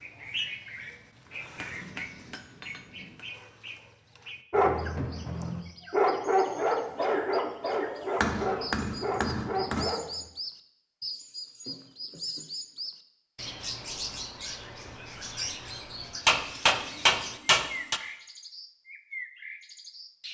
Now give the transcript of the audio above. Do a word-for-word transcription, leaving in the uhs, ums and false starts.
(no speech)